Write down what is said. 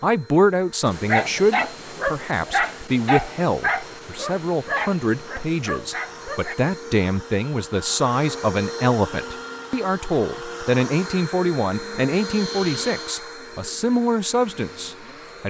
I blurt out something that should, perhaps, be withheld for several hundred pages. But that damn thing was the size of an elephant. We are told that in 1841 and 1846, a similar substance